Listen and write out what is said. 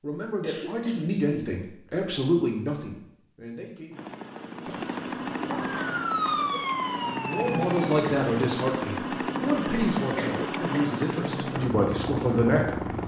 Remember that I didn't need anything. Absolutely nothing. And they gave me. Role models like that are disheartening. One pities oneself and loses interest. You buy the score from the back.